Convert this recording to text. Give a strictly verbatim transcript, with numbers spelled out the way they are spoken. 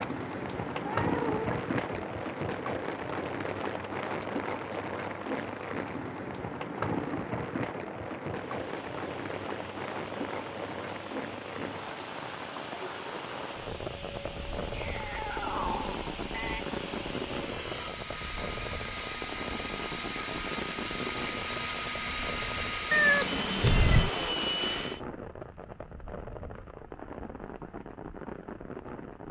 (no speech)